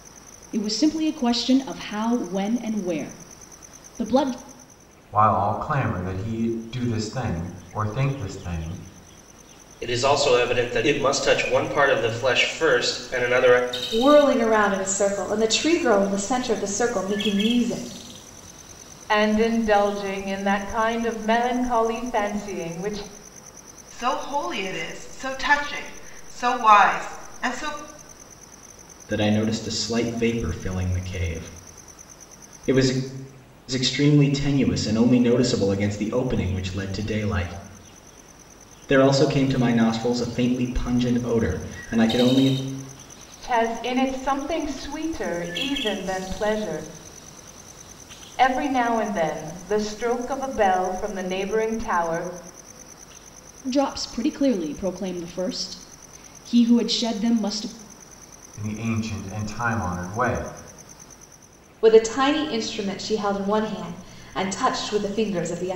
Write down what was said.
It was simply a question of how, when, and where. The blood... While all clamor that he do this thing, or think this thing, it is also evident that it must touch one part of the flesh first, and another... Whirling around in a circle, and the tree grow in the center of the circle, making music. And indulging in that kind of melancholy fancying which... So holy it is, so touching, so wise, and so... that I noticed a slight vapor filling the cave. It was extremely tenuous and only noticeable against the opening which led to daylight. There also came to my nostrils a faintly pungent odor, and I could only... It has in it something sweeter even than pleasure. Every now and then, the stroke of a bell from the neighboring tower... Drops pretty clearly, proclaimed the first. He who had shed them must have... in the ancient and time-honored way. With a tiny instrument she held in one hand, and touched with the fingers of the other.